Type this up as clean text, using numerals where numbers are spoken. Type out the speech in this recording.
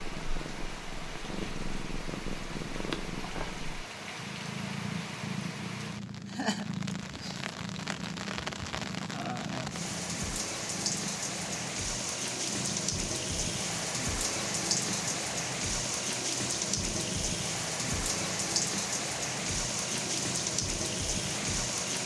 (no speech)